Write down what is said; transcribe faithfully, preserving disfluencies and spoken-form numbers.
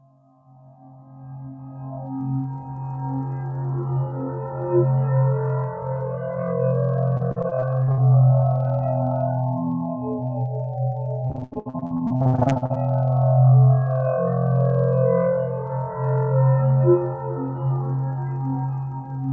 (no speech)